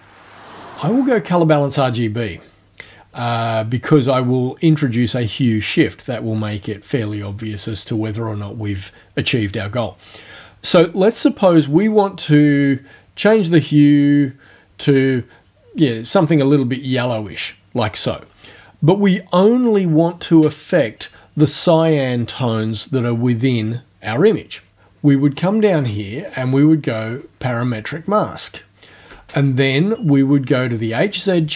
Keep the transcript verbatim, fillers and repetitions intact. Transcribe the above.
I will go color balance R G B uh, because I will introduce a hue shift that will make it fairly obvious as to whether or not we've achieved our goal. So let's suppose we want to change the hue to yeah, something a little bit yellowish, like so. But we only want to affect the cyan tones that are within our image. We would come down here and we would go parametric mask. And then we would go to the H Z